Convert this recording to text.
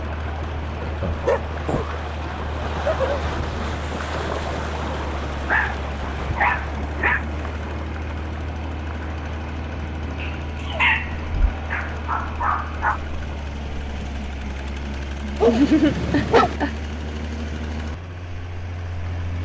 (no speech)